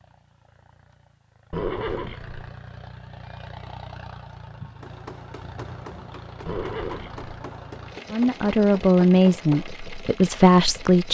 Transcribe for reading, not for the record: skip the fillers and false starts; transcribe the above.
Unutterable amazement. It was vastly